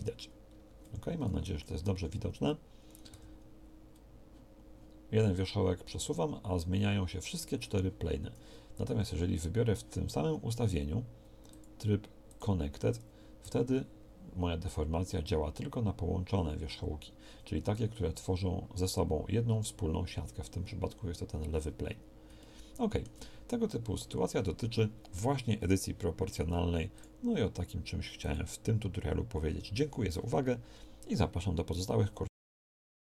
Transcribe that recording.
widać. Ok, mam nadzieję, że to jest dobrze widoczne. Jeden wierzchołek przesuwam, a zmieniają się wszystkie 4 plane. Natomiast jeżeli wybiorę w tym samym ustawieniu tryb Connected, wtedy moja deformacja działa tylko na połączone wierzchołki, czyli takie, które tworzą ze sobą jedną wspólną siatkę. W tym przypadku jest to ten lewy plane. Ok, tego typu sytuacja dotyczy właśnie edycji proporcjonalnej. No i o takim czymś chciałem w tym tutorialu powiedzieć. Dziękuję za uwagę i zapraszam do pozostałych kursów.